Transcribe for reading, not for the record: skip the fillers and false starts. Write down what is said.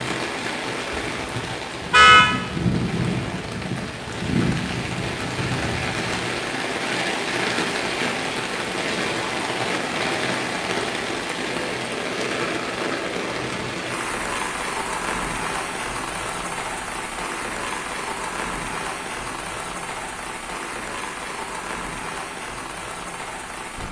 (no speech)